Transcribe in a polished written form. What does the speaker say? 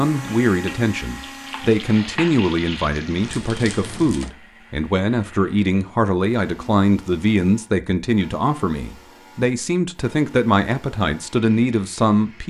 unwearied attention. They continually invited me to partake of food, and when, after eating heartily, I declined the viands they continued to offer me, they seemed to think that my appetite stood in need of some